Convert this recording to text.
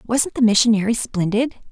Wasn't the missionary splendid?